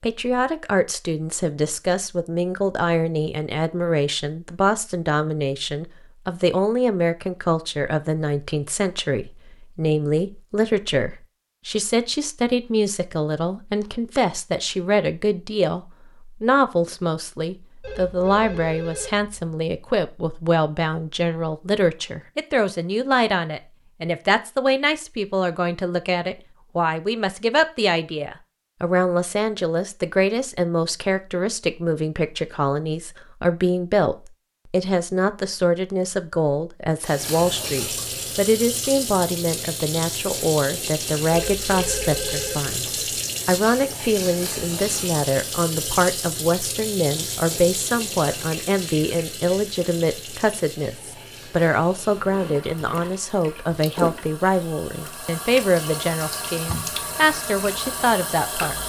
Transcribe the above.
Patriotic art students have discussed with mingled irony and admiration the Boston domination of the only American culture of the 19th century, namely literature. She said she studied music a little and confessed that she read a good deal, novels mostly, though the library was handsomely equipped with well-bound general literature. It throws a new light on it, and if that's the way nice people are going to look at it, why, we must give up the idea. Around Los Angeles, the greatest and most characteristic moving picture colonies are being built. It has not the sordidness of gold, as has Wall Street, but it is the embodiment of the natural ore that the ragged prospector finds. Ironic feelings in this matter on the part of Western men are based somewhat on envy and illegitimate cussedness, but are also grounded in the honest hope of a healthy rivalry. In favor of the general scheme, asked her what she thought of that part.